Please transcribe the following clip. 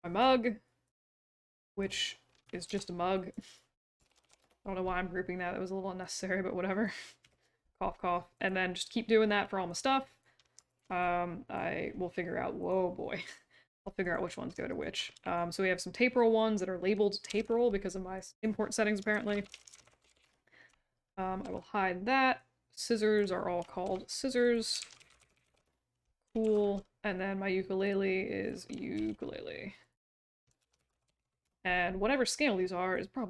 my mug, which is just a mug. I don't know why I'm grouping that. That was a little unnecessary, but whatever. Cough, cough. And then just keep doing that for all my stuff. I will figure out... Whoa, boy. I'll figure out which ones go to which. So we have some tape roll ones that are labeled tape roll because of my import settings, apparently. I will hide that. Scissors are all called scissors. Cool. And then my ukulele is ukulele. And whatever scale these are is probably